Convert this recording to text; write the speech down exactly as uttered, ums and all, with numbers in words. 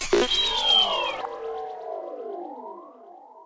(no speech)